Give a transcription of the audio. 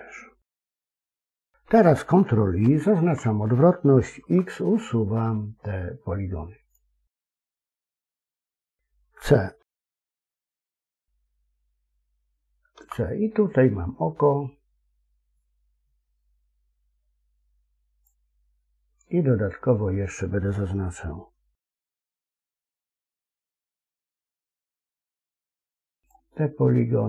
Teraz Ctrl I zaznaczam odwrotność X, usuwam te poligony. C. I tutaj mam oko i dodatkowo jeszcze będę zaznaczał te poligony.